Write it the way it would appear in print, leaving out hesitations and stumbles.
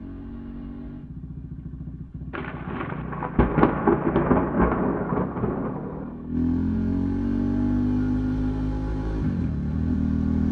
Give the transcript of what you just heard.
(no speech)